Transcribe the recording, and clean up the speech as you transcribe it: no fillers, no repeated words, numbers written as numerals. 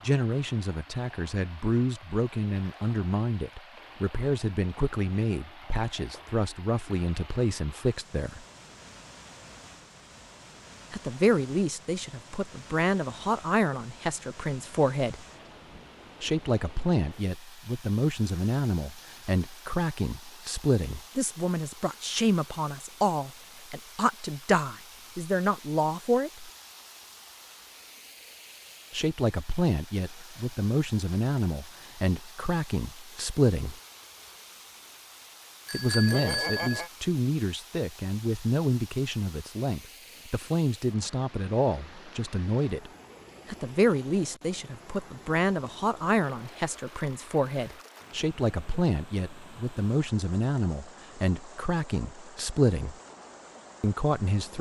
Generations of attackers had bruised, broken, and undermined it. Repairs had been quickly made, patches thrust roughly into place and fixed there. At the very least, they should have put the brand of a hot iron on Hester Prynne's forehead. Shaped like a plant, yet with the motions of an animal, and cracking, splitting. This woman has brought shame upon us all, and ought to die. Is there not law for it? Shaped like a plant, yet with the motions of an animal, and cracking, splitting. It was a mess, at least 2 meters thick, and with no indication of its length. The flames didn't stop it at all, just annoyed it. At the very least, they should have put the brand of a hot iron on Hester Prynne's forehead. Shaped like a plant, yet with the motions of an animal, and cracking, splitting. And caught in his throat.